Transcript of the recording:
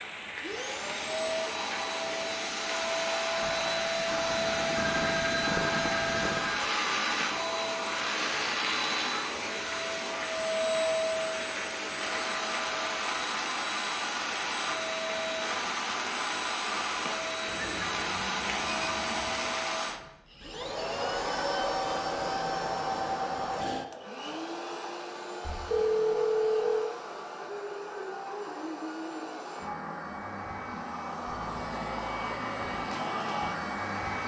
(no speech)